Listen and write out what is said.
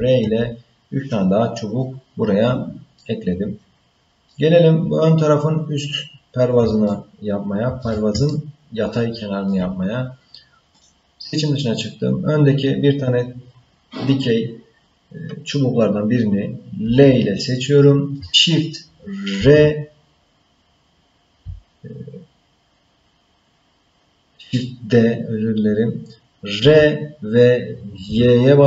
R ile 3 tane daha çubuk buraya ekledim. Gelelim bu ön tarafın üst pervazını yapmaya. Pervazın yatay kenarını yapmaya. Seçim dışına çıktım. Öndeki bir tane dikey çubuklardan birini L ile seçiyorum. Shift R, Shift D, özür dilerim. R ve Y'ye